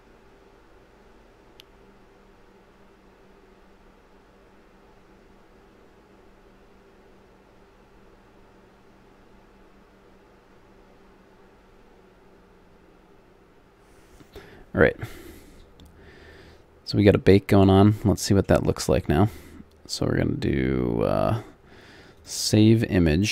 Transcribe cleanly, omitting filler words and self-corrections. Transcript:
All right, so we got a bake going on. Let's see what that looks like now. So we're gonna do save image.